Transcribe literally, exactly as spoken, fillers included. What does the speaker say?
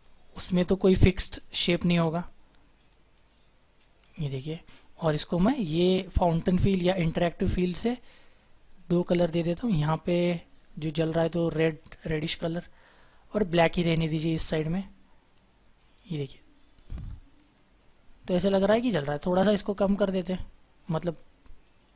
उसमें तो कोई फिक्स्ड शेप नहीं होगा, ये देखिए। और इसको मैं ये फाउंटेन फील या इंटरैक्टिव फील से दो कलर दे देता हूँ। यहाँ पे जो जल रहा है तो रेड रेडिश कलर, और ब्लैक ही रहने दीजिए इस साइड में, ये देखिए। तो ऐसा लग रहा है कि जल रहा है। थोड़ा सा इसको कम कर देते हैं, मतलब